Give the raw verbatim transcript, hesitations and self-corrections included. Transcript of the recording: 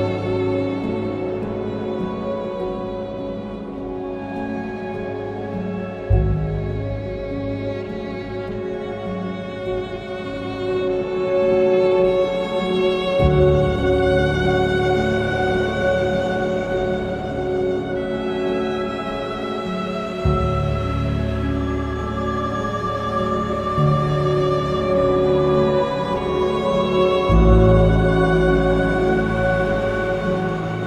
(no speech)